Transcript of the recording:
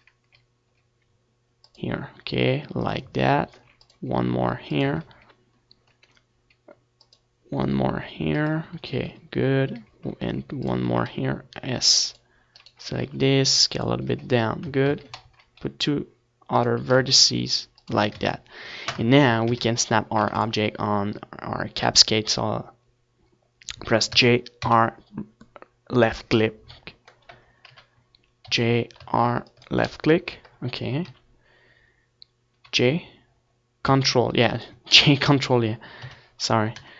here. Okay, like that. One more here. One more here. Okay, good. And one more here. Yes. So like this. Scale a little bit down. Good. Put two other vertices like that. And now we can snap our object on our cascade. So press J, R, left click. J, R, left click. Okay. J, control. Yeah. J, control. Yeah. Sorry.